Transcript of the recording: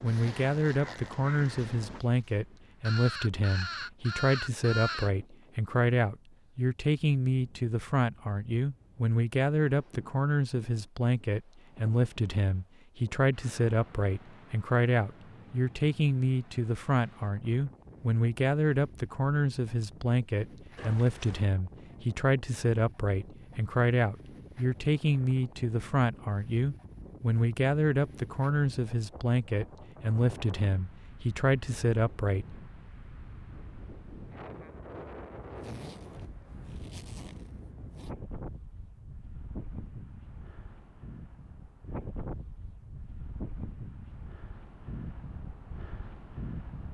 When we gathered up the corners of his blanket and lifted him, he tried to sit upright and cried out, "You're taking me to the front, aren't you?" When we gathered up the corners of his blanket and lifted him, he tried to sit upright and cried out, "You're taking me to the front, aren't you?" When we gathered up the corners of his blanket and lifted him, he tried to sit upright and cried out, "You're taking me to the front, aren't you?" When we gathered up the corners of his blanket and lifted him, he tried to sit upright.